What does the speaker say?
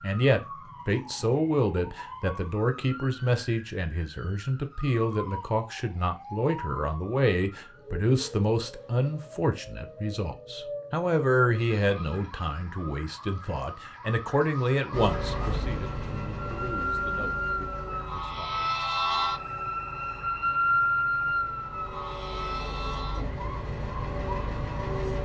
And yet, fate so willed it that the doorkeeper's message and his urgent appeal that Lecoq should not loiter on the way produced the most unfortunate results. However, he had no time to waste in thought, and accordingly at once proceeded to peruse the note which read as follows.